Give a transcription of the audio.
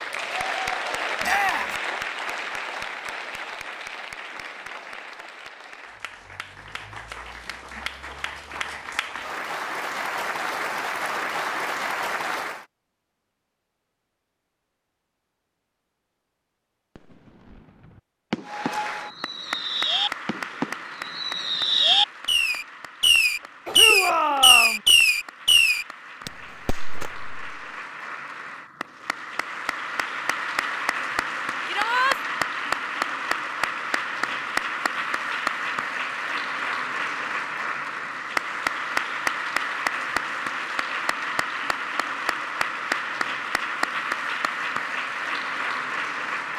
(no speech)